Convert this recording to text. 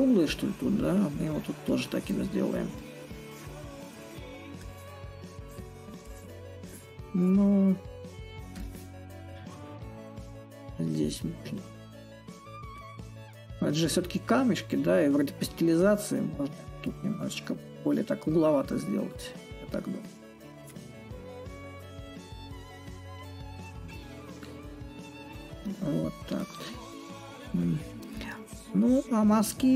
круглый, что ли, тут, да? Мы его тут тоже таким сделаем. Ну, здесь можно. Это же все-таки камешки, да, и вроде по стилизации можно тут немножечко более так угловато сделать, я так думаю. Вот так. Ну, а мазки